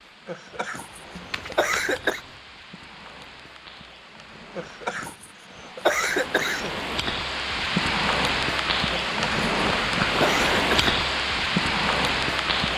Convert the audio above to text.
(no speech)